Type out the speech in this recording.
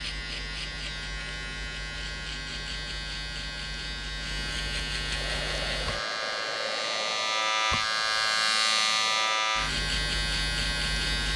(no speech)